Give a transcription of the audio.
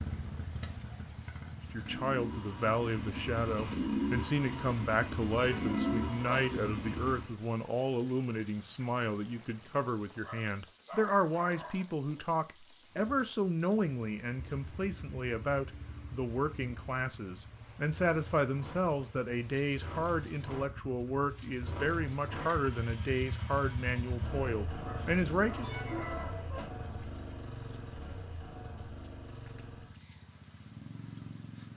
your child to the valley of the shadow, and seen it come back to life and sweep night out of the earth with one all-illuminating smile that you could cover with your hand. There are wise people who talk ever so knowingly and complacently about the working classes, and satisfy themselves that a day's hard intellectual work is very much harder than a day's hard manual toil, and is righteous.